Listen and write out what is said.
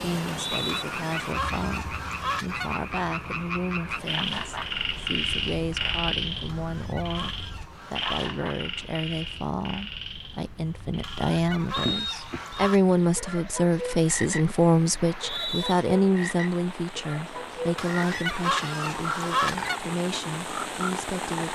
Amy studies a casual thought, and far back in the womb of things, sees the rays parting from one orb that diverge ere they fall, by infinite diameters. Everyone must have observed faces and forms which, without any resembling feature, make a like impression on the beholder. Formation, in respect of